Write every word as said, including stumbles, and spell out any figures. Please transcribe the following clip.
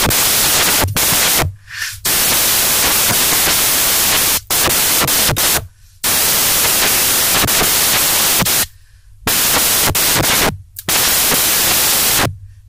(no speech)